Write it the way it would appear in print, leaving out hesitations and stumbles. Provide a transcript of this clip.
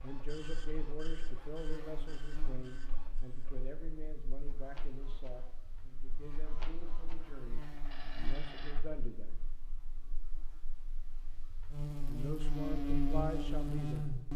Then Joseph gave orders to fill the vessels with grain, and to put every man's money back in his sack, and to give them food for the journey, and thus it was done to them. And no swarms of flies shall be there.